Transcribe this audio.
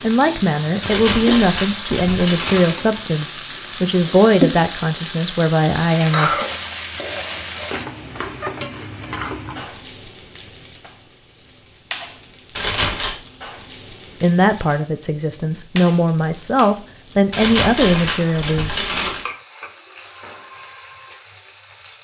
In like manner, it will be in reference to any immaterial substance, which is void of that consciousness whereby I am myself. In that part of its existence, no more myself than any other immaterial being.